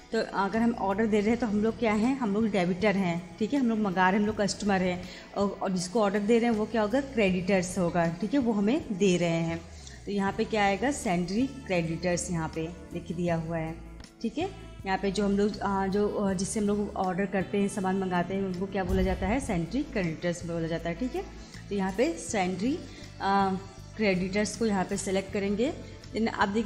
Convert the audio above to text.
तो अगर हम ऑर्डर दे रहे हैं तो हम लोग क्या हैं, हम लोग डेबिटर हैं, ठीक है, हम लोग मंगा रहे हैं, हम लोग कस्टमर हैं, और जिसको ऑर्डर दे रहे हैं वो क्या होगा, क्रेडिटर्स होगा, ठीक है, वो हमें दे रहे हैं। तो यहाँ पे क्या आएगा, सैंड्री क्रेडिटर्स यहाँ पे लिख दिया हुआ है, ठीक है। यहाँ पे जो हम लोग जिससे हम लोग ऑर्डर करते हैं, सामान मंगाते हैं, उनको क्या बोला जाता है, सैंड्री क्रेडिटर्स बोला जाता है, ठीक है। तो यहाँ पे सैंड्री क्रेडिटर्स को यहाँ पे सेलेक्ट करेंगे। अब